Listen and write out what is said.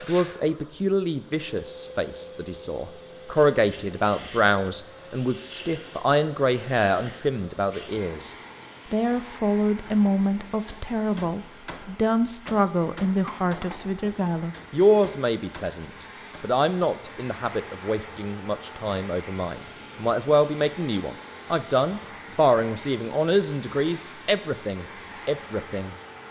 It was a peculiarly vicious face that he saw, corrugated about brows, and with stiff iron-grey hair untrimmed about the ears. There followed a moment of terrible, dumb struggle in the heart of Svidrigaïlov. Yours may be pleasant, but I'm not in the habit of wasting much time over mine. Might as well be making a new one. I've done, barring receiving honours and degrees, everything.